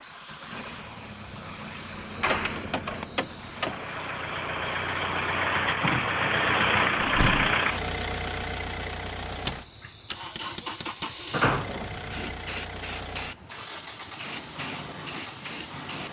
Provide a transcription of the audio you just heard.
(no speech)